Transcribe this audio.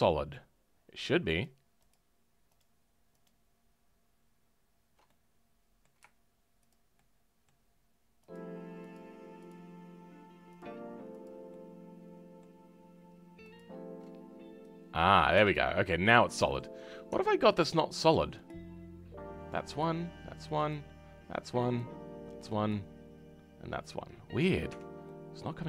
solid. It should be. Ah, there we go. Okay, now it's solid. What have I got that's not solid? That's one, that's one, that's one, that's one, and that's one. Weird. It's not coming.